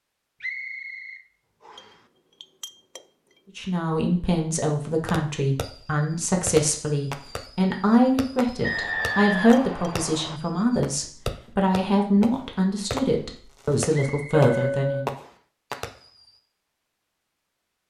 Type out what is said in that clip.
which now impends over the country unsuccessfully, and I regret it. I have heard the proposition from others, but I have not understood it. Goes a little further than in